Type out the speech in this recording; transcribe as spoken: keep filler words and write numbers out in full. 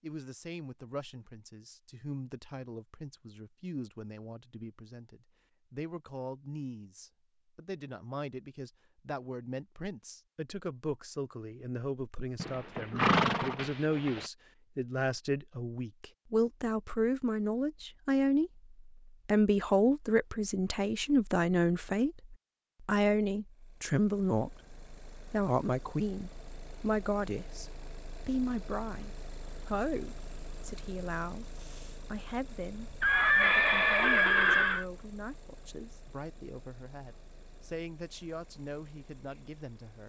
It was the same with the Russian princes, to whom the title of prince was refused when they wanted to be presented. They were called knyaz, but they did not mind it, because that word meant prince. I took a book sulkily, in the hope of putting a stop to their mirth, but it was of no use. It lasted a week. Wilt thou prove my knowledge, Ione, and behold the representation of thine own fate? Ione, tremble not. Thou art my queen, my goddess. Be my bride. Ho, said he aloud. I have then another companion in his world of night watches. Brightly over her head, saying that she ought to know he could not give them to her.